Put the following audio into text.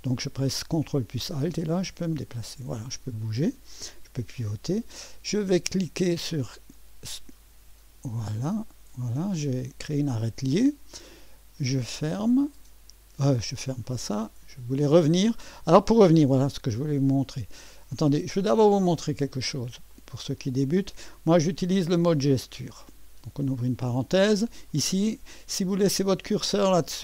Donc je presse CTRL plus ALT et là je peux me déplacer. Voilà, je peux bouger, je peux pivoter. Je vais cliquer sur... Voilà, j'ai créé une arête liée. Je ferme. Je ferme pas ça. Je voulais revenir. Alors pour revenir, voilà ce que je voulais vous montrer. Attendez, je vais d'abord vous montrer quelque chose. Pour ceux qui débutent, moi j'utilise le mode gesture. Donc on ouvre une parenthèse. Ici, si vous laissez votre curseur là-dessus,